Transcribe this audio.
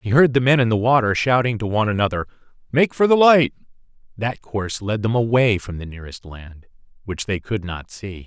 He heard the men in the water shouting to one another, "Make for the light!" That course led them away from the nearest land, which they could not see.